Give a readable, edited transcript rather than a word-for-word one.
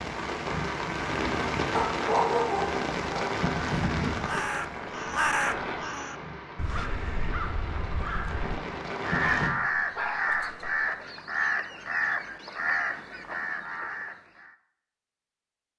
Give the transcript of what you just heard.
(no speech)